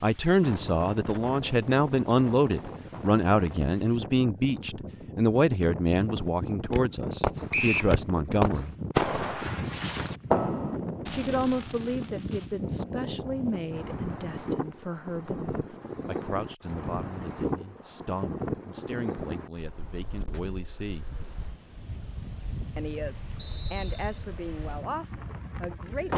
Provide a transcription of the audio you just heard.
I turned and saw that the launch had now been unloaded, run out again, and was being beached, and the white-haired man was walking towards us. He addressed Montgomery. She could almost believe that he had been specially made and destined for her belief. I crouched in the bottom of the dinghy, stunned and staring blankly at the vacant, oily sea. And he is. And as for being well off, a great